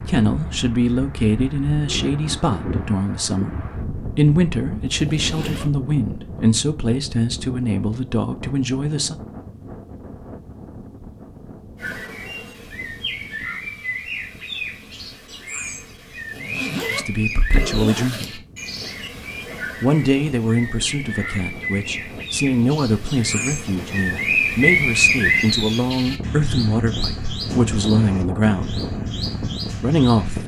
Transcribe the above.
Kennel should be located in a shady spot during the summer. In winter, it should be sheltered from the wind and so placed as to enable the dog to enjoy the sun. It to be a perpetual journey. One day they were in pursuit of a cat which, seeing no other place of refuge near, made her escape into a long earthen water pipe which was lying on the ground. Running off